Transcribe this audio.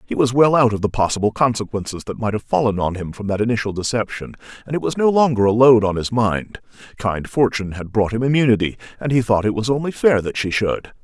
He was well out of the possible consequences that might have fallen on him from that initial deception, and it was no longer a load on his mind. Kind fortune had brought him immunity, and he thought it was only fair that she should.